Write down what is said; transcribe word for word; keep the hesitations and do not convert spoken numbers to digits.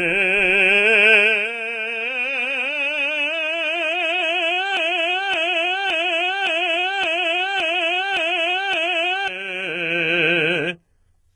(no speech)